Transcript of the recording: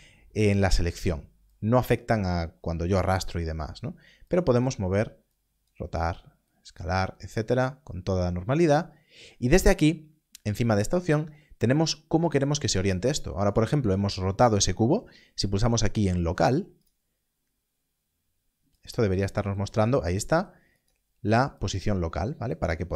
en la selección. No afectan a cuando yo arrastro y demás, ¿no? Pero podemos mover, rotar, escalar, etcétera, con toda normalidad. Y desde aquí, encima de esta opción, tenemos cómo queremos que se oriente esto. Ahora, por ejemplo, hemos rotado ese cubo. Si pulsamos aquí en local, esto debería estarnos mostrando, ahí está, la posición local, ¿vale? Para que